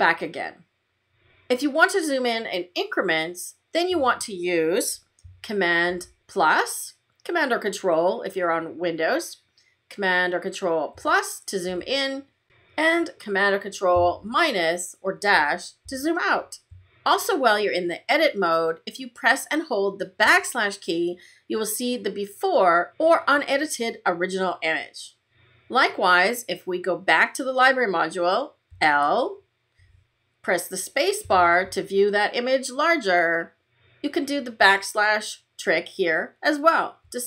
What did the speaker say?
back again. If you want to zoom in increments, then you want to use Command plus, Command or Control if you're on Windows, Command or Control plus to zoom in, and Command or Control minus or dash to zoom out. Also, while you're in the edit mode, if you press and hold the # key, you will see the before or unedited original image. Likewise, if we go back to the library module, L, press the space bar to view that image larger, you can do the # trick here as well to